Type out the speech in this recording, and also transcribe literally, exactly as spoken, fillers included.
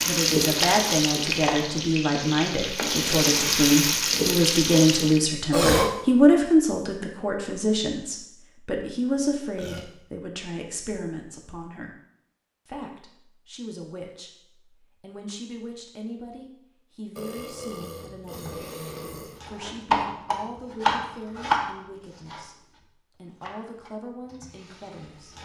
But it is a bad thing altogether to be light-minded, retorted the queen, who was beginning to lose her temper. He would have consulted the court physicians, but he was afraid they would try experiments upon her. Fact, she was a witch, and when she bewitched anybody, he very soon had enough of it, for she brought all the wicked fairies in wickedness, and all the clever ones in cleverness.